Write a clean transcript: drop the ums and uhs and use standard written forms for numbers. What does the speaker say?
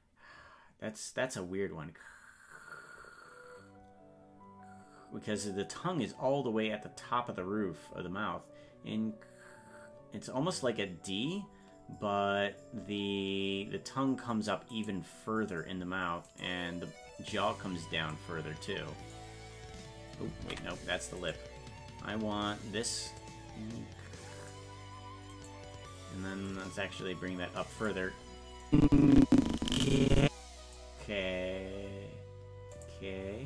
That's a weird one. Because the tongue is all the way at the top of the roof of the mouth. And it's almost like a D, but the tongue comes up even further in the mouth, and the jaw comes down further too. Oh, wait, nope, that's the lip. I want this. And then let's actually bring that up further. Okay.